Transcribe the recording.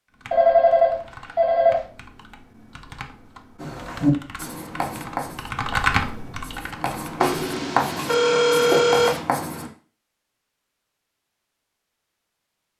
(no speech)